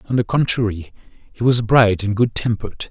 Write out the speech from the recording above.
On the contrary, he was bright and good-tempered,